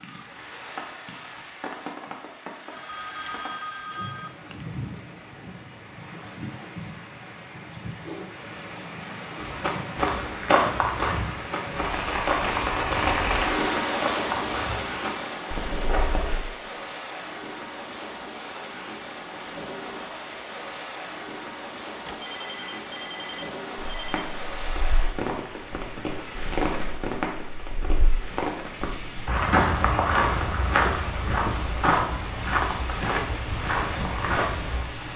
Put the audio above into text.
(no speech)